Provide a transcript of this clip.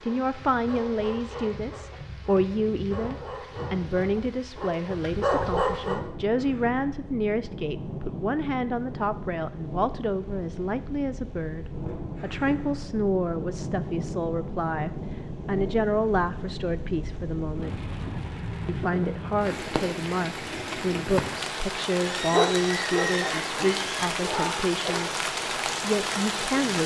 Can your fine young ladies do this? Or you either? And burning to display her latest accomplishment, Josie ran to the nearest gate, put one hand on the top rail, and vaulted over as lightly as a bird. A tranquil snore was Stuffy's sole reply, and a general laugh restored peace for the moment. You find it hard to play the mark between books, pictures, ballrooms, theaters, and streets offer temptations, yet you can